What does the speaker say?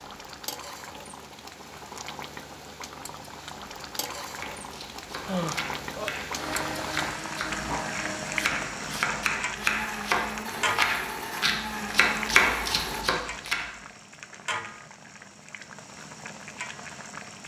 (no speech)